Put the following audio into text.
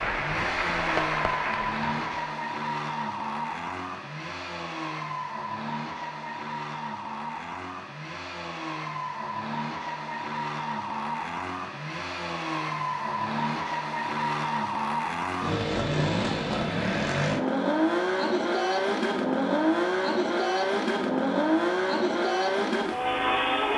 (no speech)